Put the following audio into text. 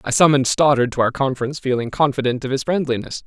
I summoned Stoddard to our conference, feeling confident of his friendliness.